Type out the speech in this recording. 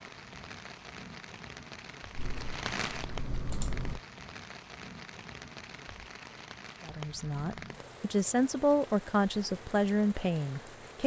Not, which is sensible or conscious of pleasure and pain,